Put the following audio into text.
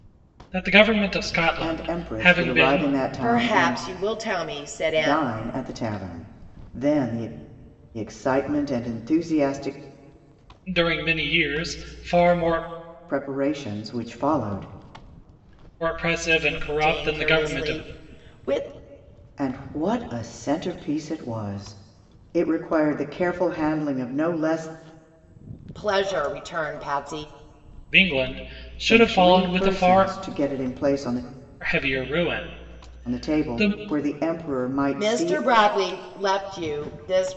That the government of Scotland, and Empress having would arrive in that town. Perhaps you will tell me, said Anne. Dine at the tavern. Then the excitement and enthusiastic during many years, far more preparations which followed, more oppressive and corrupt than the government of and what a centerpiece it was. It required the careful handling of no less pleasure, returned Patsy. England should have followed with a far to get it in place on the heavier ruin. On the table where the Emperor might Mr. Bradley left you this